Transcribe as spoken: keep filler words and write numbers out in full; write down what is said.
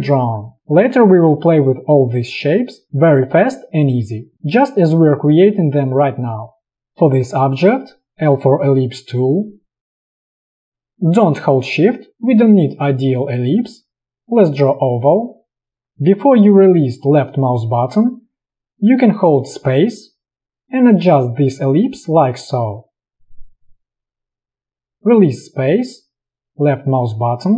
drawn. Later we will play with all these shapes very fast and easy, just as we are creating them right now. For this object, L for ellipse tool. Don't hold shift, we don't need ideal ellipse. Let's draw oval. Before you release the left mouse button, you can hold space and adjust this ellipse like so. Release space, left mouse button,